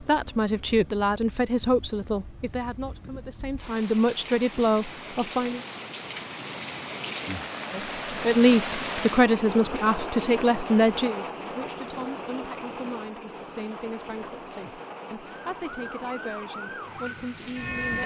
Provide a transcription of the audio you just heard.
That might have cheered the lad and fed his hopes a little, if there had not come at the same time the much-dreaded blow of finding... At least, the creditors must be asked to take less than their due, which to Tom's untechnical mind was the same thing as bankruptcy. And as they take a diversion, one comes easily in their